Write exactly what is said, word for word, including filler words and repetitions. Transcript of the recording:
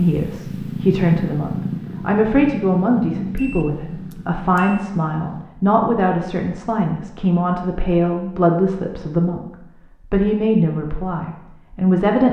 He is. He turned to the monk. I'm afraid to go among decent people with it. A fine smile, not without a certain slyness, came onto the pale, bloodless lips of the monk, but he made no reply, and was evidently